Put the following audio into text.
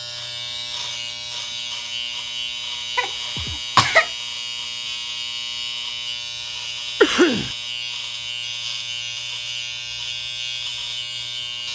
(no speech)